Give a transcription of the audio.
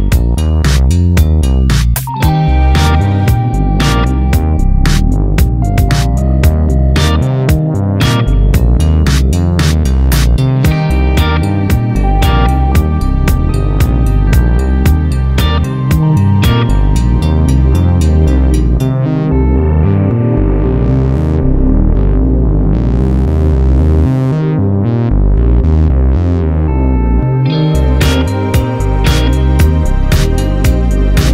(no speech)